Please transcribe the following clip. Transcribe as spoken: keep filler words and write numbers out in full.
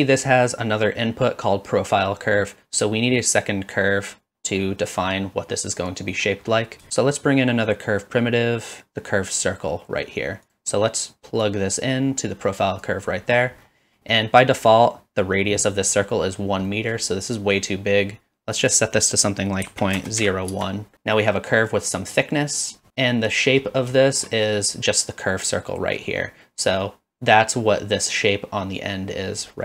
This has another input called profile curve, so we need a second curve to define what this is going to be shaped like. So let's bring in another curve primitive, the curve circle right here. So let's plug this in to the profile curve right there. And by default, the radius of this circle is one meter, so this is way too big. Let's just set this to something like zero point zero one. Now we have a curve with some thickness, and the shape of this is just the curve circle right here. So that's what this shape on the end is right